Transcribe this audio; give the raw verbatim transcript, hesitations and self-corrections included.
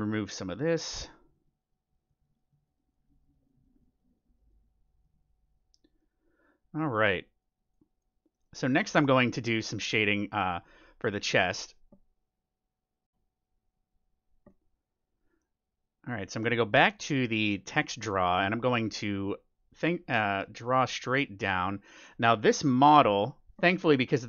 remove some of this. All right. So next I'm going to do some shading uh, for the chest. All right, so I'm going to go back to the text draw, and I'm going to think, uh, draw straight down. Now this model, thankfully, because